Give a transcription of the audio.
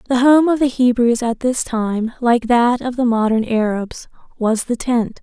The home of the Hebrews at this time, like that of the modern Arabs, was the tent.